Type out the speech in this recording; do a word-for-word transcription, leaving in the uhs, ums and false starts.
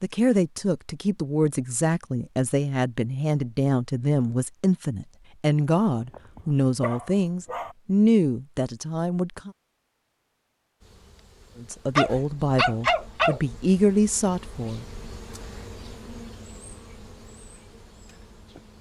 The care they took to keep the words exactly as they had been handed down to them was infinite, and God, who knows all things, knew that a time would come of the old Bible would be eagerly sought for.